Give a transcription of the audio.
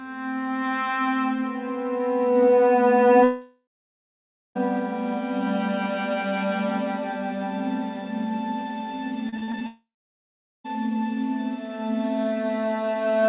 (no speech)